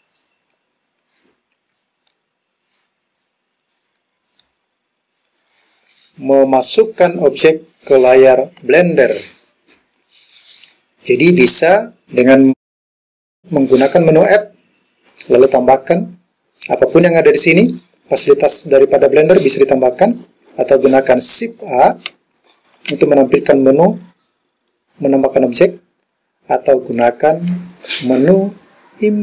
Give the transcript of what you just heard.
Memasukkan objek ke layar Blender. Jadi bisa dengan menggunakan menu Add, lalu tambahkan apapun yang ada di sini. Fasilitas daripada Blender bisa ditambahkan, atau gunakan Shift A untuk menampilkan menu menambahkan objek, atau gunakan menu